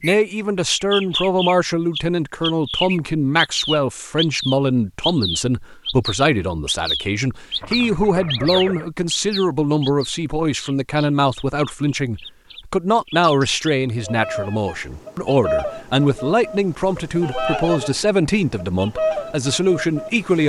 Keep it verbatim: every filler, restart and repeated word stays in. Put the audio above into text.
nay, even the stern Provost-Marshal Lieutenant Colonel Tomkin Maxwell French-Mullen Tomlinson, who presided on the sad occasion, he who had blown a considerable number of sepoys from the cannon mouth without flinching, could not now restrain his natural emotion. Order, and with lightning promptitude proposed the seventeenth of the month as a solution equally